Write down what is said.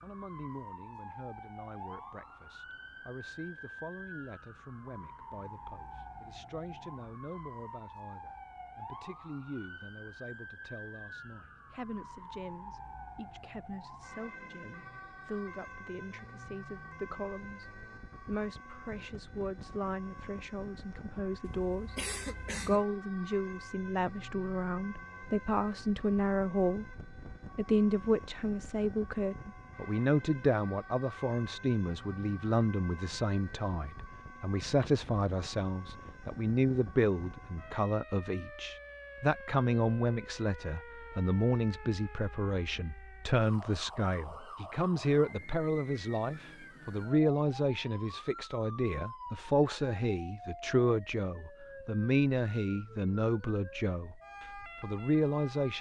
On a Monday morning, when Herbert and I were at breakfast, I received the following letter from Wemmick by the post. It is strange to know no more about either, and particularly you, than I was able to tell last night. Cabinets of gems, each cabinet itself a gem, filled up with the intricacies of the columns. The most precious woods line the thresholds and compose the doors. Gold and jewels seemed lavished all around. They passed into a narrow hall, at the end of which hung a sable curtain. But we noted down what other foreign steamers would leave London with the same tide, and we satisfied ourselves that we knew the build and colour of each. That coming on Wemmick's letter and the morning's busy preparation turned the scale. He comes here at the peril of his life for the realisation of his fixed idea. The falser he, the truer Joe, the meaner he, the nobler Joe. For the realisation